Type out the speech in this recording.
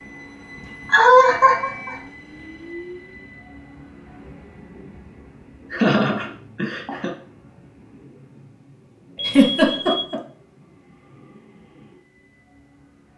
(no speech)